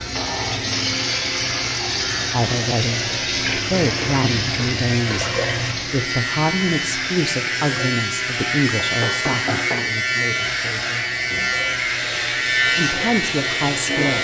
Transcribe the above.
By the way, third Grammy campaigns, with the haughty and exclusive ugliness of the English aristocracy in its latest pages, and plenty of high skill